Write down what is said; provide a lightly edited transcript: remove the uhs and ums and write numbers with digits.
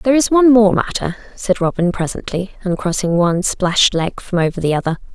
"There is one more matter," said Robin presently, uncrossing one splashed leg from over the other.